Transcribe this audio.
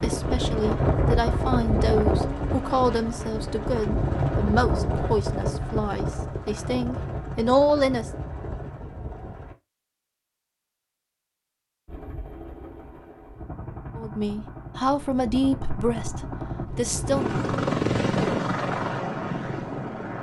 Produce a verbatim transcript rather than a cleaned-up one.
Especially did I find those who call themselves the good the most poisonous flies. They sting in all innocence. Told me how from a deep breast distilled